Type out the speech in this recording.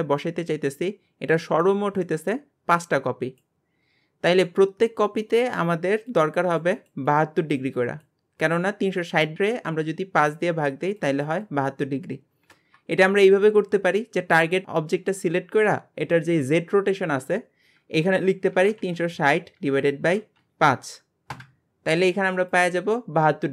বসাইতে চাইতেছি, এটা সর্বমোট হইতেছে 5টা কপি। তাইলে প্রত্যেক কপিতে আমাদের দরকার হবে 72 ডিগ্রি করে, কেননা 360 আমরা যদি 5 দিয়ে ভাগ দিই তাইলে হয় 72 ডিগ্রি। এটা আমরা এইভাবে করতে পারি যে টার্গেট অবজেক্টটা সিলেক্ট করে এটার যে জেড রোটেশন আছে এখানে লিখতে পারি 360 / 5। তাইলে এখানে আমরা পেয়ে যাব 72